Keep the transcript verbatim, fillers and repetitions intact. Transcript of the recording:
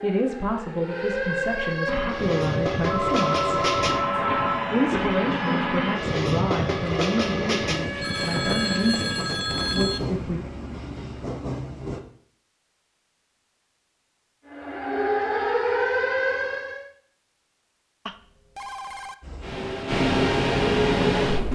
It is possible that this conception was popularized by the Semites. Inspiration was perhaps derived from the use of interconnections by burning incense, which, if we